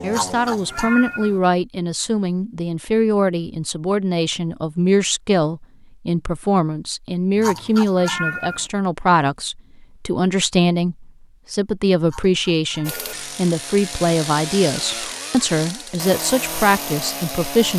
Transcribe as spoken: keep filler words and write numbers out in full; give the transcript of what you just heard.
Aristotle was permanently right in assuming the inferiority and subordination of mere skill in performance and mere accumulation of external products to understanding, sympathy of appreciation, and the free play of ideas. The answer is that such practice and proficiency